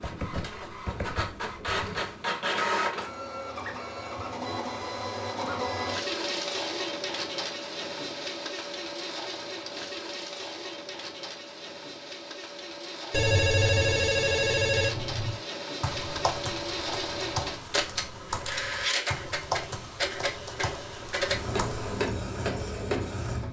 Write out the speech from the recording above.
(no speech)